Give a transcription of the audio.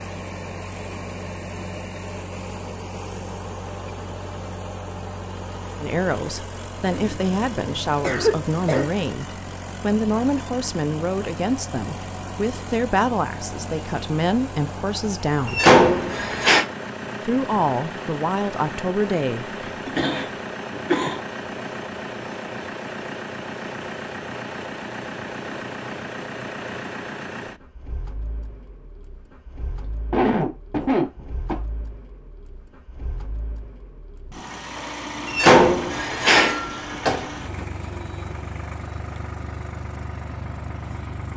Arrows than if they had been showers of Norman rain. When the Norman horsemen rode against them, with their battle axes they cut men and horses down. Through all the wild October day,